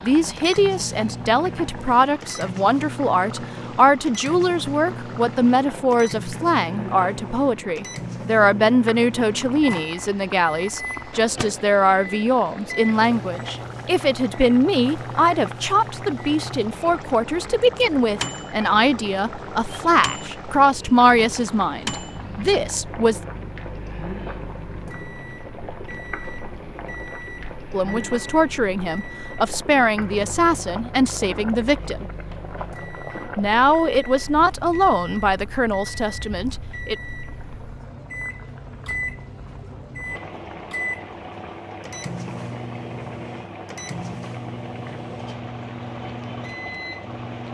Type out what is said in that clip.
These hideous and delicate products of wonderful art are to jewelers' work what the metaphors of slang are to poetry. There are Benvenuto Cellinis in the galleys, just as there are Villons in language. If it had been me, I'd have chopped the beast in 4 quarters to begin with. An idea, a flash, crossed Marius's mind. This was which was torturing him, of sparing the assassin and saving the victim. Now it was not alone by the Colonel's testament, it